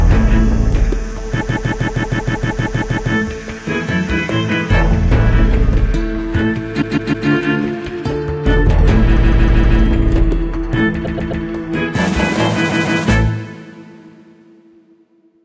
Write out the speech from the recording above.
(no speech)